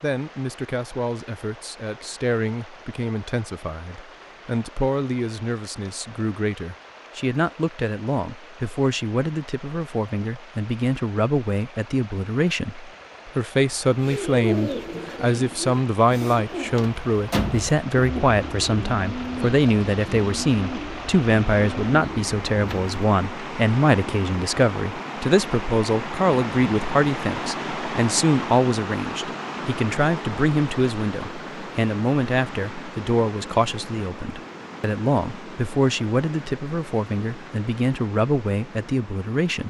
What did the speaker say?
Then Mr. Caswell's efforts at staring became intensified, and poor Leah's nervousness grew greater. She had not looked at it long before she wetted the tip of her forefinger and began to rub away at the obliteration. Her face suddenly flamed, as if some divine light shone through it. They sat very quiet for some time, for they knew that if they were seen, 2 vampires would not be so terrible as one, and might occasion discovery. To this proposal, Carl agreed with hearty thanks, and soon all was arranged. He contrived to bring him to his window, and a moment after, the door was cautiously opened. At it long before she wetted the tip of her forefinger and began to rub away at the obliteration.